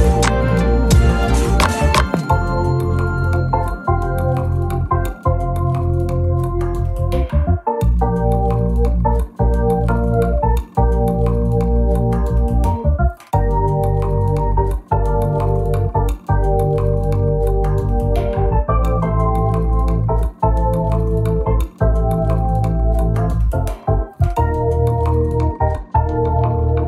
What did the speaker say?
(no speech)